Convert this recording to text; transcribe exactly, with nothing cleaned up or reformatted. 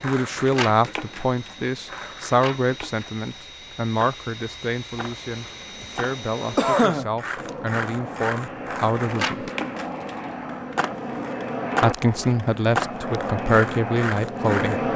With a shrill laugh to point this sour-grape sentiment, and mark her disdain for Lucian, the fair belle untook herself and her lean form out of the booth. Atkinson had left with comparatively light clothing.